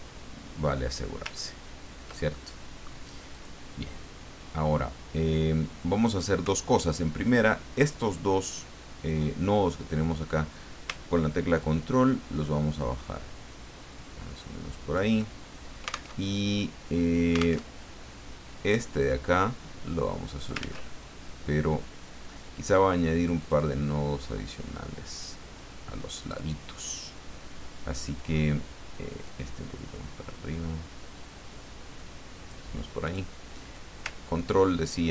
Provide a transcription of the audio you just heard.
vale asegurarse, ¿cierto? Bien, ahora vamos a hacer dos cosas. En primera, estos dos nodos que tenemos acá con la tecla control los vamos a bajar más o menos por ahí, y este de acá lo vamos a subir, pero quizá va a añadir un par de nodos adicionales a los laditos, así que este un poquito más para arriba, más por ahí. Control decía